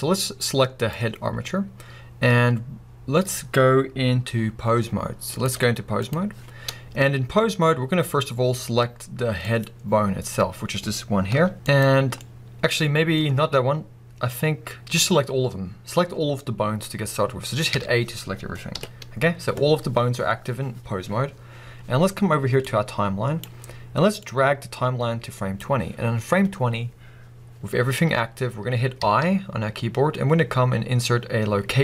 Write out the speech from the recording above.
So let's select the head armature and let's go into pose mode. So let's go into pose mode. And in pose mode, we're going to first of all select the head bone itself, which is this one here. And actually, maybe not that one. I think just select all of them. Select all of the bones to get started with. So just hit A to select everything. Okay, so all of the bones are active in pose mode. And let's come over here to our timeline. And let's drag the timeline to frame 20. And on frame 20, with everything active, we're going to hit I on our keyboard. And we're going to come and insert a location